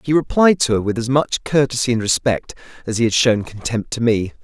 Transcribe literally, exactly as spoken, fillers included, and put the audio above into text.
He replied to her with as much courtesy and respect as he had shown contempt to me.